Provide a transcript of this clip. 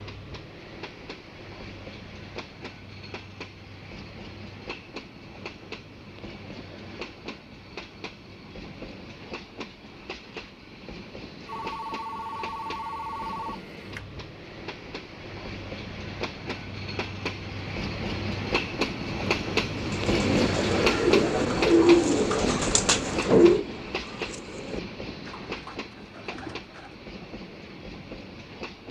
(no speech)